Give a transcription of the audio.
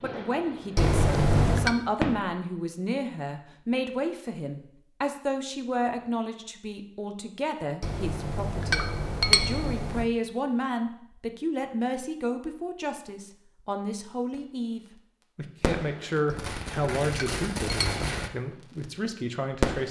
But when he did so, some other man who was near her made way for him, as though she were acknowledged to be altogether his property. The jury pray as one man that you let mercy go before justice on this holy eve. We can't make sure how large the truth is. It's risky trying to trace